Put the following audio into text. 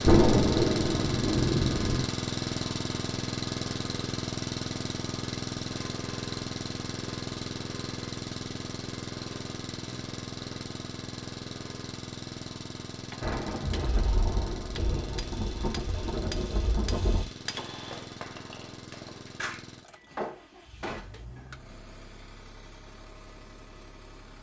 (no speech)